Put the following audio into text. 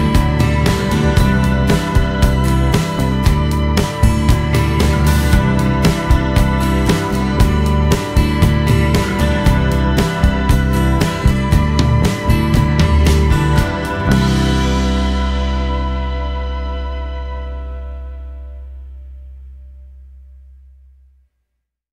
(no speech)